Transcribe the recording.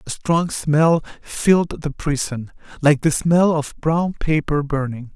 A strong smell filled the prison, like the smell of brown paper burning.